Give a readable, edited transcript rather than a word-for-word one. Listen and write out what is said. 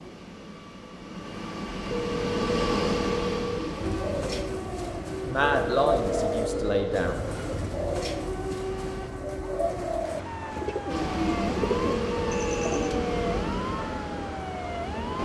Mad lines he used to lay down.